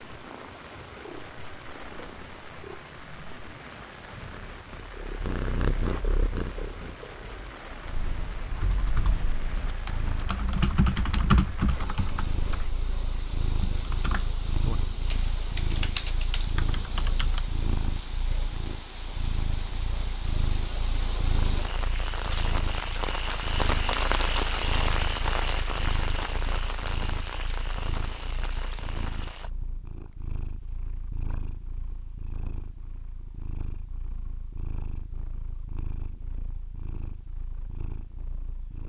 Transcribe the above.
(no speech)